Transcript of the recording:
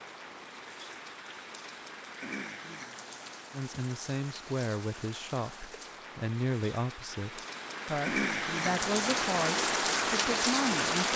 Once in the same square with his shop, and nearly opposite. But that was because he put money into